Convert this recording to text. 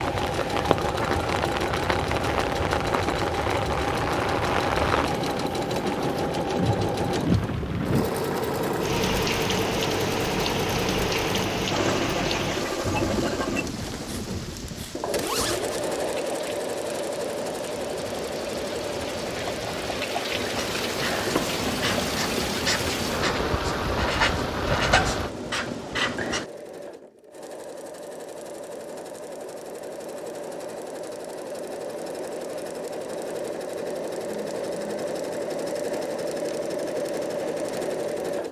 (no speech)